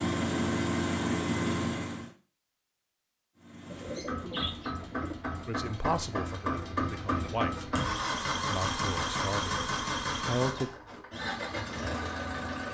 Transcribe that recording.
It was impossible for her to become the wife of Mountjoy Scarborough. I also